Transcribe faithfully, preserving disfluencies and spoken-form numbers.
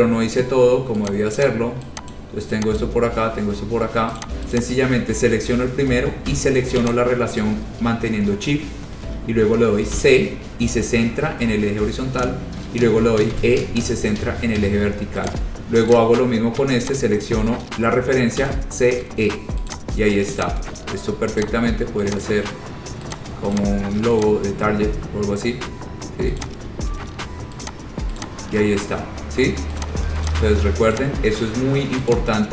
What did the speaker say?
pero no hice todo como debía hacerlo. Entonces tengo esto por acá, tengo esto por acá. Sencillamente selecciono el primero y selecciono la relación manteniendo Shift y luego le doy C y se centra en el eje horizontal y luego le doy E y se centra en el eje vertical. Luego hago lo mismo con este, selecciono la referencia C E y ahí está. Esto perfectamente puedes hacer como un logo de Target o algo así, ¿sí? Y ahí está, ¿sí? Entonces recuerden, eso es muy importante.